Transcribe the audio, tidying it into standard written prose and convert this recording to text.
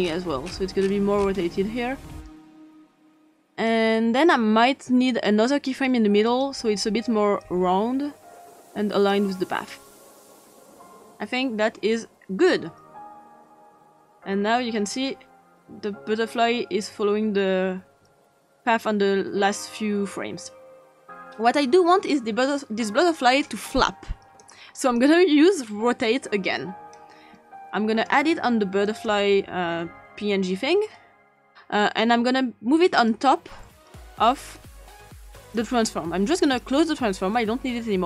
as well, so it's going to be more rotated here. And then I might need another keyframe in the middle, so it's a bit more round and aligned with the path. I think that is good. And now you can see the butterfly is following the path on the last few frames. What I do want is this butterfly to flap. So I'm gonna use rotate again. I'm gonna add it on the butterfly PNG thing. And I'm gonna move it on top of the transform. I'm just gonna close the transform, I don't need it anymore.